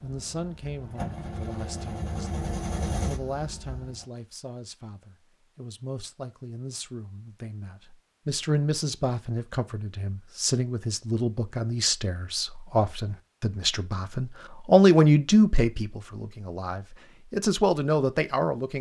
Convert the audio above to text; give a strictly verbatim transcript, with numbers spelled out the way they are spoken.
When the son came home for the last time in his life, for the last time in his life saw his father, it was most likely in this room that they met. Mister and Missus Boffin have comforted him, sitting with his little book on these stairs, often, said Mister Boffin. Only when you do pay people for looking alive, it's as well to know that they are looking